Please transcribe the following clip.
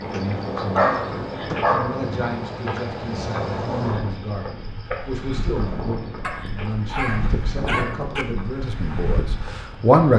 Another giant defect inside the corner of his garden, which was still unchanged except for a couple of advertisement boards. One